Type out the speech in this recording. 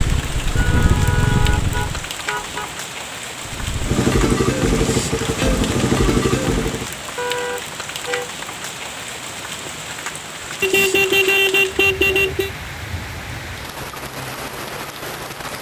(no speech)